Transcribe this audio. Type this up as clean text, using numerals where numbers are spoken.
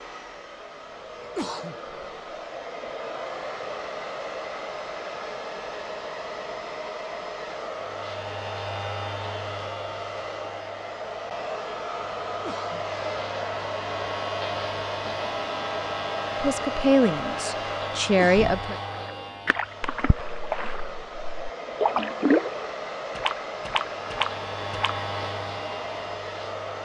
Episcopalians, cherry of